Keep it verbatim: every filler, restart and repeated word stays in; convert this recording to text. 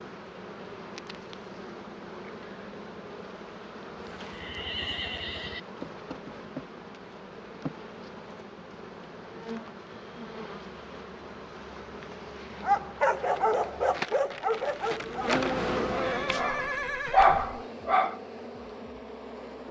(no speech)